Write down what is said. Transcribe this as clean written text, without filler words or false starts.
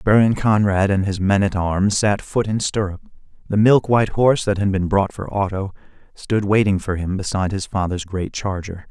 Baron Conrad and his men-at-arms sat foot in stirrup. The milk-white horse that had been brought for Otto stood waiting for him beside his father's great charger.